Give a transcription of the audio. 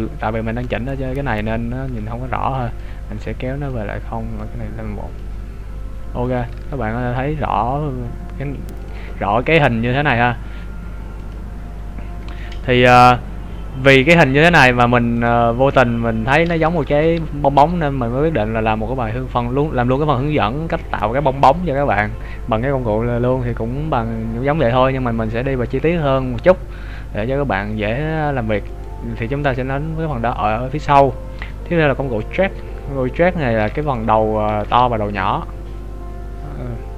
Tại vì mình đang chỉnh ở cái này nên nó nhìn không có rõ thôi, mình sẽ kéo nó về lại không, và cái này lên 1. Ok, các bạn có thể thấy rõ cái hình như thế này ha. Thì vì cái hình như thế này mà mình vô tình mình thấy nó giống một cái bong bóng nên mình mới quyết định là làm một cái bài làm luôn cái phần hướng dẫn cách tạo cái bong bóng cho các bạn bằng cái công cụ luôn, thì cũng bằng giống vậy thôi, nhưng mà mình sẽ đi vào chi tiết hơn một chút để cho các bạn dễ làm việc. Thì chúng ta sẽ đến với phần đó ở phía sau. Tiếp theo là công cụ track. Công cụ track này là cái phần đầu to và đầu nhỏ.